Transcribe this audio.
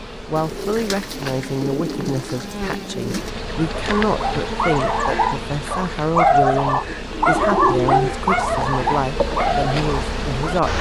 While fully recognising the wickedness of patching, we cannot but think that Professor Harold Williams is happier in his criticism of life than he is in his art.